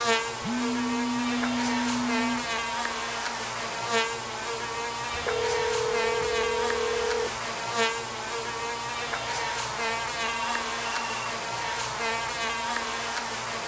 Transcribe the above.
(no speech)